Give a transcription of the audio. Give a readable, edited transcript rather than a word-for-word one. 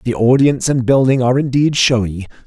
The audience and building are indeed showy,